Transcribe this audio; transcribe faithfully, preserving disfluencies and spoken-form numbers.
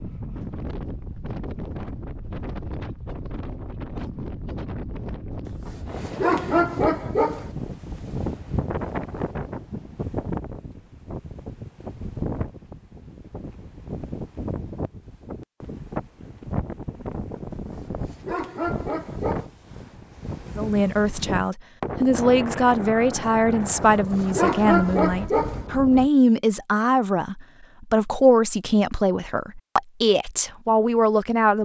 Only an Earth child, and his legs got very tired in spite of the music and the moonlight. Her name is Ira, but of course you can't play with her. It, while we were looking out